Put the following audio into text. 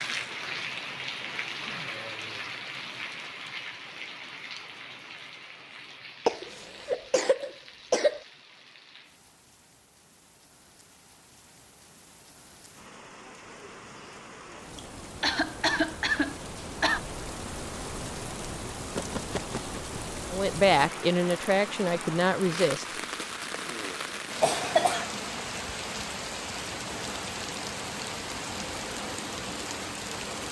Went back in an attraction I could not resist.